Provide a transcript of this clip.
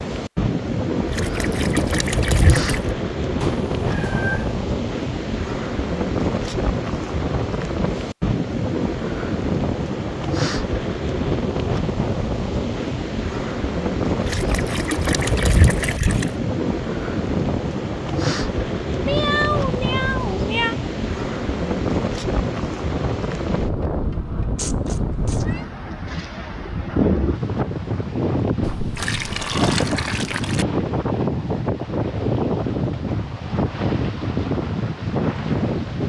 (no speech)